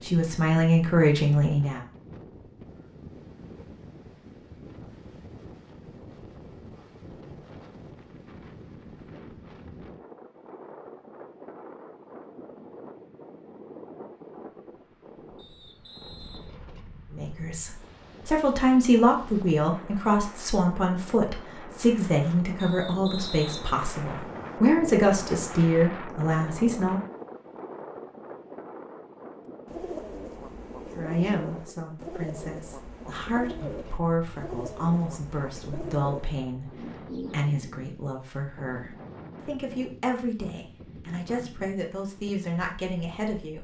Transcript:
She was smiling encouragingly now. Makers. Several times he locked the wheel and crossed the swamp on foot, zigzagging to cover all the space possible. Where is Augustus, dear? Alas, he's not. Here I am, sobbed the princess. The heart of poor Freckles almost burst with dull pain and his great love for her. I think of you every day, and I just pray that those thieves are not getting ahead of you.